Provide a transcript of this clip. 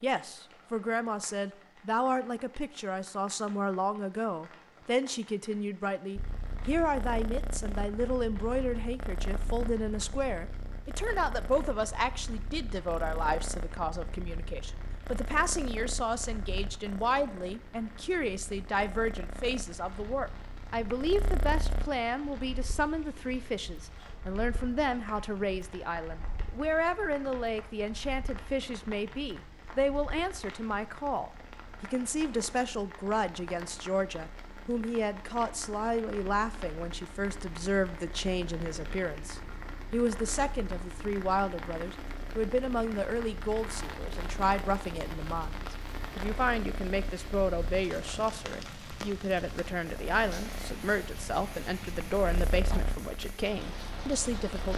Yes, for Grandma said, "Thou art like a picture I saw somewhere long ago." Then she continued brightly, "Here are thy mitts and thy little embroidered handkerchief folded in a square." It turned out that both of us actually did devote our lives to the cause of communication, but the passing years saw us engaged in widely and curiously divergent phases of the work. I believe the best plan will be to summon the 3 fishes and learn from them how to raise the island. Wherever in the lake the enchanted fishes may be, they will answer to my call. He conceived a special grudge against Georgia, whom he had caught slyly laughing when she first observed the change in his appearance. He was the second of the 3 Wilder brothers, who had been among the early gold seekers and tried roughing it in the mines. If you find you can make this boat obey your sorcery, you could have it return to the island, submerge itself, and enter the door in the basement from which it came. Tremendously difficult